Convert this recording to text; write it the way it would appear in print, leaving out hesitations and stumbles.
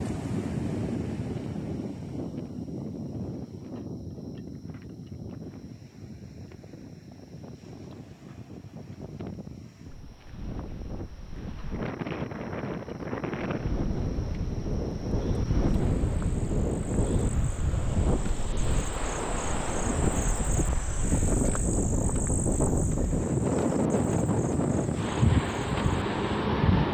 (no speech)